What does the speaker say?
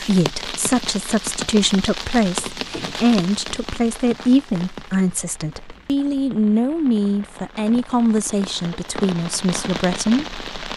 Yet such a substitution took place, and took place that evening, I insisted. Really no need for any conversation between us, Miss Le Breton.